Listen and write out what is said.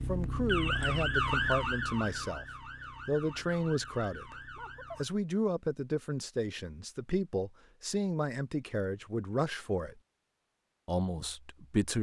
From crew, I had the compartment to myself, though the train was crowded. As we drew up at the different stations, the people, seeing my empty carriage, would rush for it. Almost bitter